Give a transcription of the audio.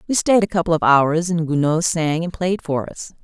We stayed a couple of hours, and Gounod sang and played for us.